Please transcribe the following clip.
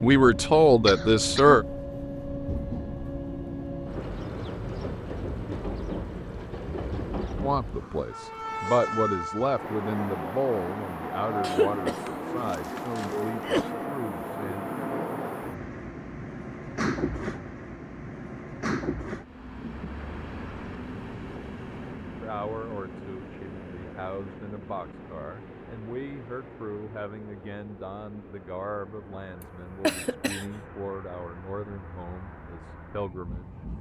We were told that this sir... swamp the place, but what is left within the bowl when the outer waters subside shows leaches through the hour or two she will be housed in a boxcar, and we, her crew, having again donned the garb of landsmen, will be speeding toward our northern home, this pilgrimage.